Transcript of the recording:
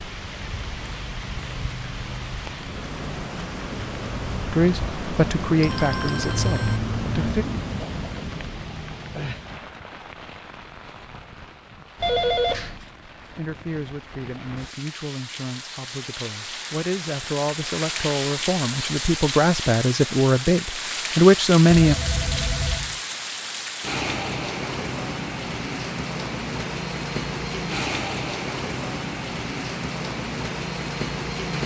but to create factories itself. Interferes with freedom and makes mutual insurance obligatory. What is, after all, this electoral reform, which the people grasp at as if it were a bait, and which so many...